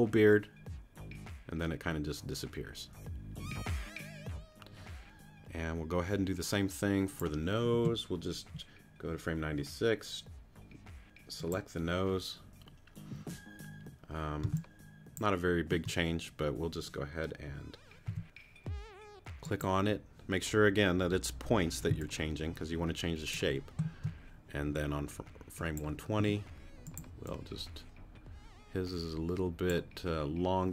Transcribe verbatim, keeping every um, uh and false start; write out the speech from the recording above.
beard, and then it kind of just disappears. And we'll go ahead and do the same thing for the nose. We'll just go to frame ninety-six, select the nose. Um, not a very big change, but we'll just go ahead and click on it. Make sure again that it's points that you're changing, because you want to change the shape. And then on fr frame one twenty, we'll just, his is a little bit uh, long.